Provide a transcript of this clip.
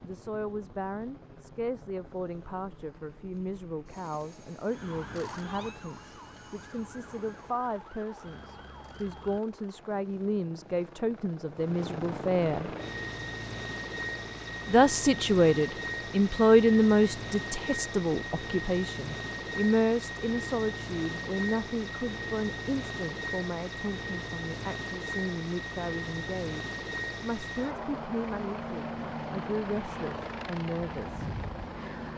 The soil was barren, scarcely affording pasture for a few miserable cows and oatmeal for its inhabitants, which consisted of 5 persons, whose gaunt and scraggy limbs gave tokens of their miserable fare. Thus situated, employed in the most detestable occupation, immersed in a solitude where nothing could for an instant call my attention from the actual scene in which I was engaged, my spirits became unequal. I grew restless and nervous.